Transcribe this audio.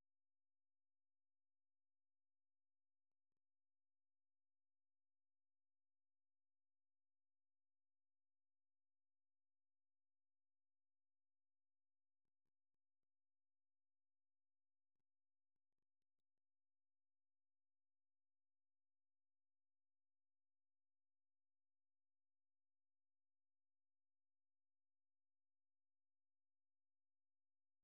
(no speech)